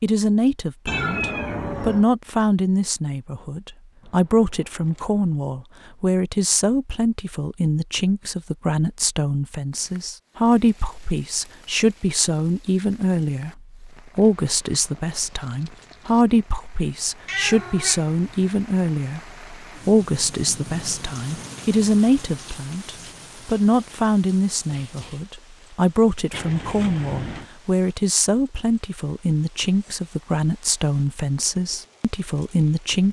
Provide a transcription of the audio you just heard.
It is a native bird, but not found in this neighbourhood. I brought it from Cornwall, where it is so plentiful in the chinks of the granite stone fences. Hardy poppies should be sown even earlier. August is the best time. Hardy poppies should be sown even earlier. August is the best time. It is a native plant, but not found in this neighbourhood. I brought it from Cornwall, where it is so plentiful in the chinks of the granite stone fences. Plentiful in the chinks